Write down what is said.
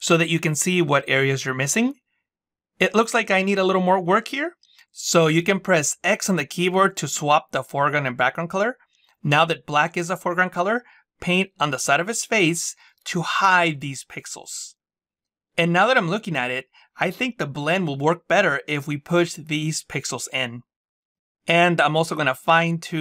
so that you can see what areas you're missing. It looks like I need a little more work here. So you can press X on the keyboard to swap the foreground and background color. Now that black is the foreground color, paint on the side of his face to hide these pixels. And now that I'm looking at it, I think the blend will work better if we push these pixels in. And I'm also going to fine tune